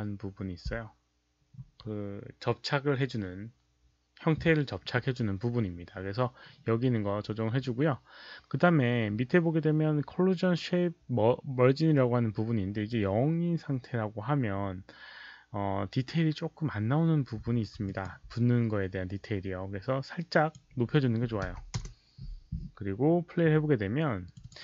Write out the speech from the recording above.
부분이 있어요. 그 접착을 해주는, 형태를 접착해주는 부분입니다. 그래서 여기 있는 거 조정을 해주고요. 그 다음에 밑에 보게 되면 컬루전 쉐입 머진이라고 하는 부분이 있는데, 이게 0인 상태라고 하면 디테일이 조금 안 나오는 부분이 있습니다. 붙는 거에 대한 디테일이요. 그래서 살짝 높여주는 게 좋아요. 그리고 플레이를 해보게 되면